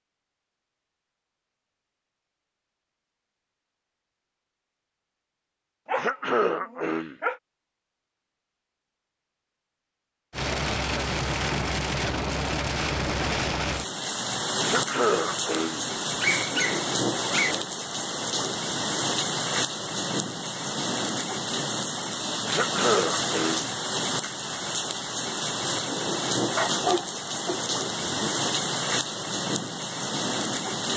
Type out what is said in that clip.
(no speech)